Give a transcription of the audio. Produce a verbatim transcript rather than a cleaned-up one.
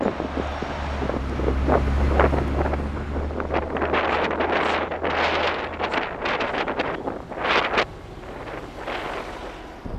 (no speech)